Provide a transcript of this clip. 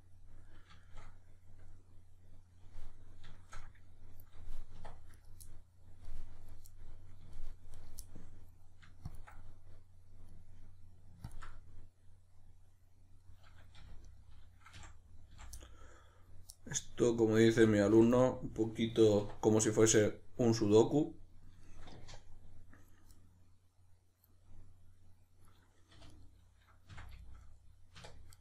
Esto, como dice mi alumno, un poquito como si fuese un sudoku.